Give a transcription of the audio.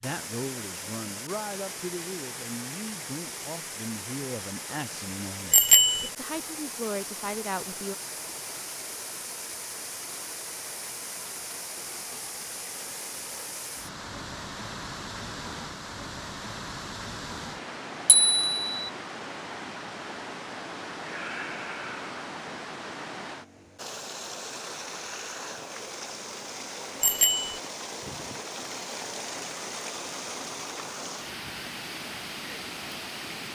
That road is run right up to the wheels, and you don't often hear of an accident on it. It's the height of his glory to fight it out with you.